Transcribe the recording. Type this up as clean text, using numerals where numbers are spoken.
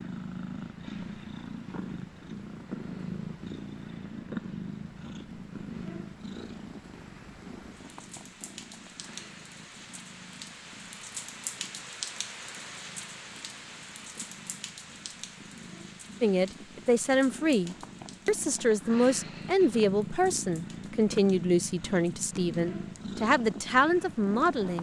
It if they set him free. Your sister is the most enviable person, continued Lucy, turning to Stephen, to have the talent of modeling.